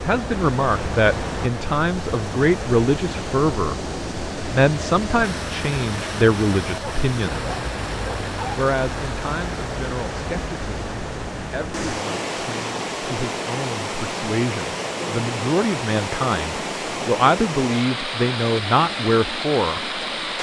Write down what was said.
It has been remarked that in times of great religious fervor, men sometimes change their religious opinions, whereas in times of general skepticism, everyone clings to his own persuasion. The majority of mankind will either believe they know not wherefore,